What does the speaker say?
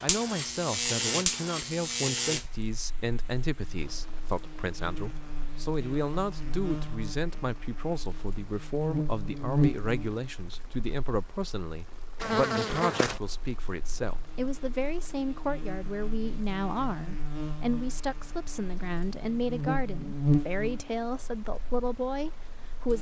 "I know myself that one cannot help one's sympathies and antipathies," thought Prince Andrew, "so it will not do to present my proposal for the reform of the army regulations to the Emperor personally, but the project will speak for itself." It was the very same courtyard where we now are, and we stuck slips in the ground and made a garden. "Fairy tale," said the little boy, who was